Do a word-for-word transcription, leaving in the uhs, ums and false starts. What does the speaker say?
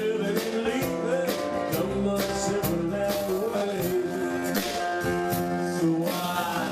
(no speech)